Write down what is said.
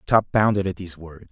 Top bounded at these words.